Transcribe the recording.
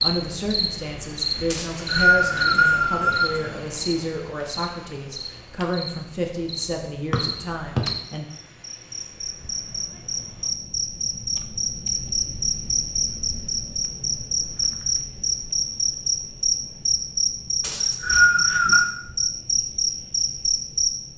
Under the circumstances, there is no comparison between the public career of a Caesar or a Socrates, covering from 50 to 70 years of time, and